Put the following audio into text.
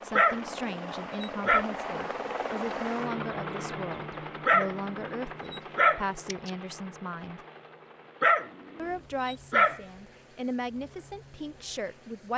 something strange and incomprehensible, as if no longer of this world, no longer earthly, passed through Anderson's mind. Of dry sea sand, in a magnificent pink shirt with white